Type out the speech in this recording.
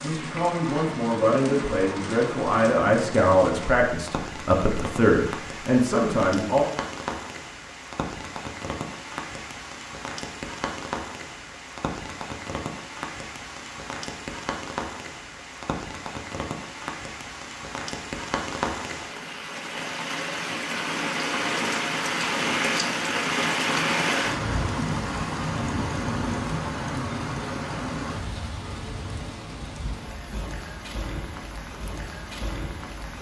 He's calling once more, running the play, the dreadful eye-to-eye scowl that's practiced up at the third. And sometimes all...